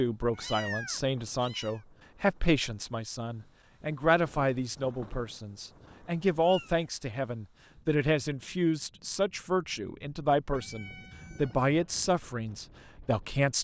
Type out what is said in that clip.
broke silence, saying to Sancho, "Have patience, my son, and gratify these noble persons, and give all thanks to heaven that it has infused such virtue into thy person that by its sufferings thou canst